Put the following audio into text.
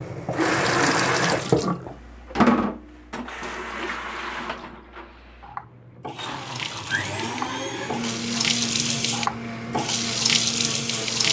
(no speech)